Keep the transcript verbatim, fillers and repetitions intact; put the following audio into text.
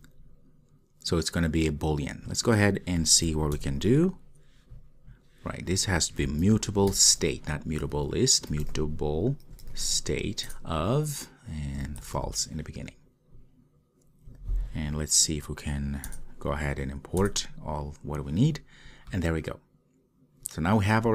So it's going to be a Boolean. Let's go ahead and see what we can do. Right, this has to be mutable state, not mutable list, mutable state of, and false in the beginning. And let's see if we can go ahead and import all what we need. And there we go. So now we have our